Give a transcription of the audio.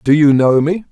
Do you know me?